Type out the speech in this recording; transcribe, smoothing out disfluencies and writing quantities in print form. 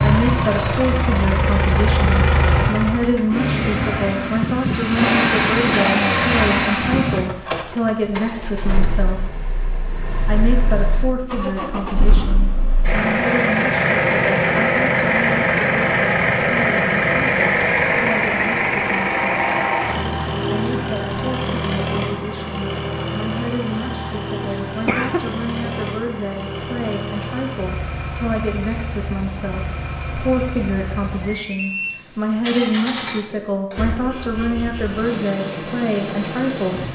I make that a whole tubular composition. My head is much too fickle, my thoughts are running over birdbags, tales, and trifles, till I get vexed with myself. I make but a 4-figured composition. My head is much too fickle, my thoughts are running over bird's eggs, play, and trifles, till I get vexed with myself. 4-figured composition. My head is much too fickle, my thoughts are running after bird's eggs, play, and trifles,